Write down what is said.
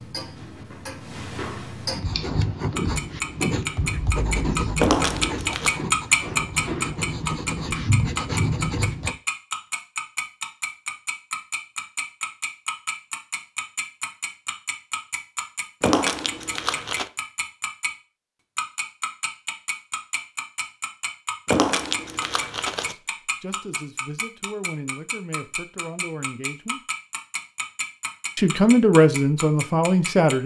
Just as his visit to her when in liquor may have pricked her onto our engagement, she'd come into residence on the following Saturday